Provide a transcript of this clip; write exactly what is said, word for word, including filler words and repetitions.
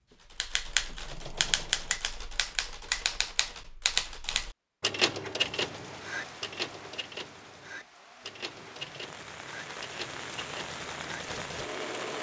(no speech)